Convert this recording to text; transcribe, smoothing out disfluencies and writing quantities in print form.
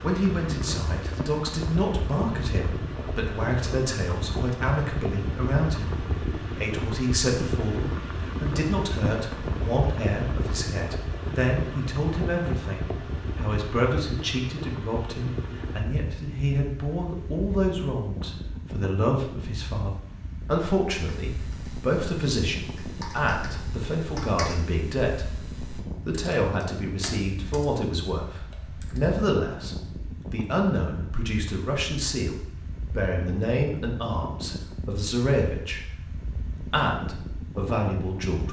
When he went inside, the dogs did not bark at him, but wagged their tails quite amicably around him, ate what he set before them, and did not hurt one hair of his head. Then he told him everything, how his brothers had cheated and robbed him, and yet he had borne all those wrongs for the love of his father. Unfortunately, both the physician and the faithful guardian being dead, the tale had to be received for what it was worth. Nevertheless, the unknown produced a Russian seal bearing the name and arms of the Tsarevich and a valuable jewel.